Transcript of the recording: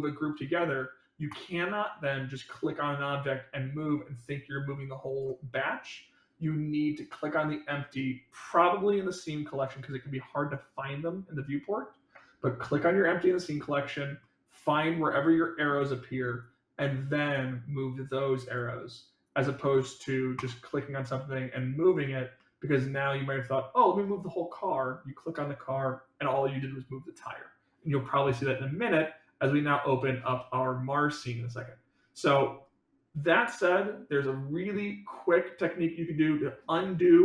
the group together, you cannot then just click on an object and move and think you're moving the whole batch. You need to click on the empty, probably in the scene collection, because it can be hard to find them in the viewport. But click on your empty in the scene collection, find wherever your arrows appear, and then move those arrows, as opposed to just clicking on something and moving it, because now you might have thought, oh, let me move the whole car. You click on the car, and all you did was move the tire. And you'll probably see that in a minute as we now open up our Mars scene in a second. So that said, there's a really quick technique you can do to undo